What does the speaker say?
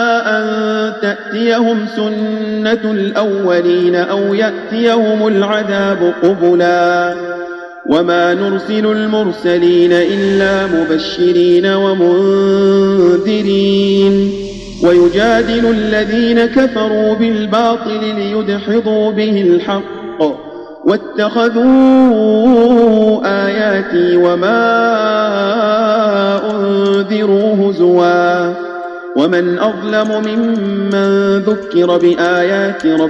أن تأتيهم سنة الأولين أو يأتيهم العذاب قبلا وما نرسل المرسلين إلا مبشرين ومنذرين ويجادل الذين كفروا بالباطل ليدحضوا به الحق واتخذوا آياتي وما أنذروا هزوا ومن أظلم ممن ذكر بآيات ربه